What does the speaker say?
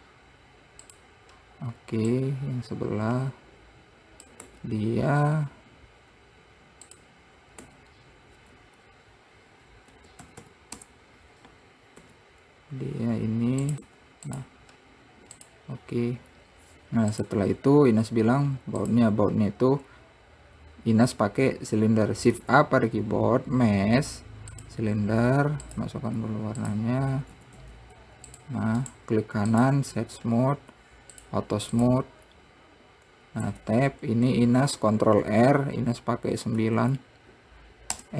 Oke, yang sebelah dia ini. Nah, oke. Nah, setelah itu Inas bilang bautnya itu Inas pakai silinder, shift A pada keyboard, mesh, silinder, masukkan dulu warnanya. Nah, klik kanan, set smooth, auto smooth. Nah, tab ini Inas Ctrl R, Inas pakai 9